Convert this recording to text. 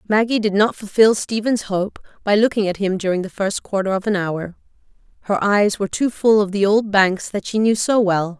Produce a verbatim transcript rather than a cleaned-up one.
Maggie did not fulfill Stephen's hope by looking at him during the first quarter of an hour. Her eyes were too full of the old banks that she knew so well.